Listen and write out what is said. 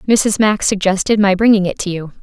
Mrs. Max suggested my bringing it to you.